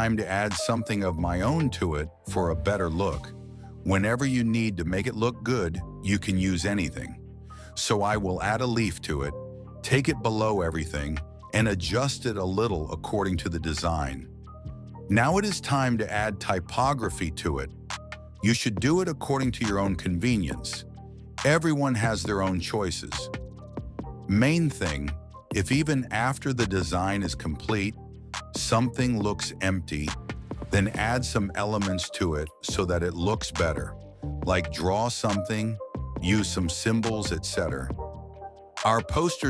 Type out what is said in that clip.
time to add something of my own to it for a better look. Whenever you need to make it look good, you can use anything. So I will add a leaf to it, take it below everything, and adjust it a little according to the design. Now it is time to add typography to it. You should do it according to your own convenience. Everyone has their own choices. Main thing, if even after the design is complete, something looks empty, then add some elements to it so that it looks better, like draw something, use some symbols, etc. Our poster